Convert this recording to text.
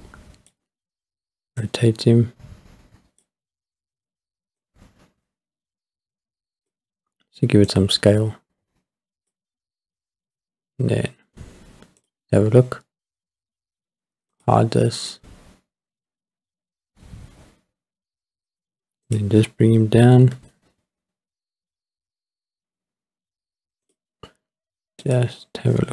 rotate him. So give it some scale. And then have a look. Hide this. Then just bring him down. Just have a look.